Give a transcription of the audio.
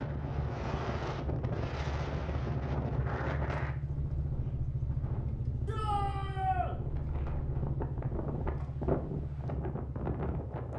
(no speech)